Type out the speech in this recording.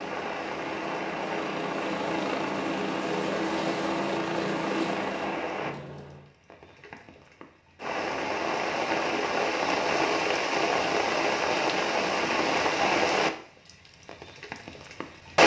(no speech)